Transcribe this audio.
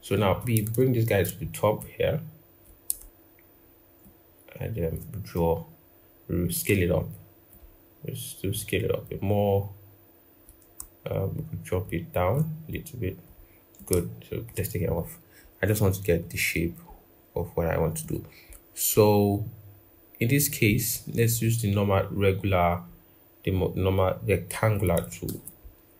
So now we bring this guy to the top here and we scale it up. We still scale it up a bit more. We could drop it down a little bit. Good. So let's take it off. I just want to get the shape of what I want to do. So in this case, let's use the normal rectangular tool.